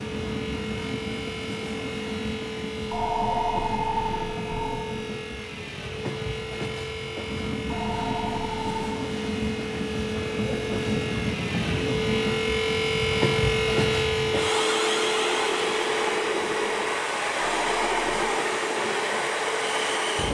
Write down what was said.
(no speech)